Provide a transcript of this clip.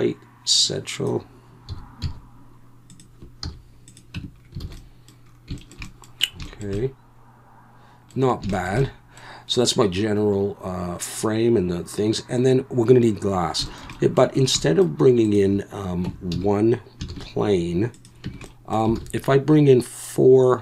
right central. Okay, not bad. So that's my general frame and the things, and then we're going to need glass. But instead of bringing in one plane, if I bring in 4